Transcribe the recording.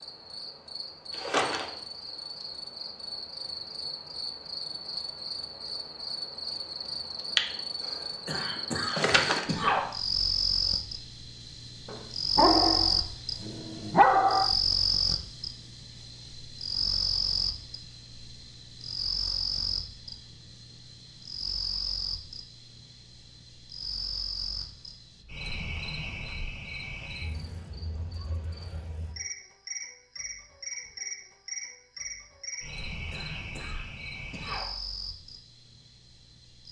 (no speech)